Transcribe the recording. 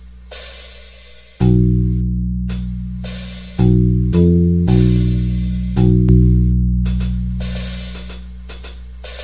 (no speech)